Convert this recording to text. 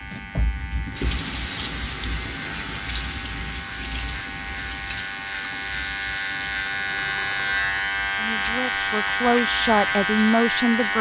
When his lips were close shut as he motioned the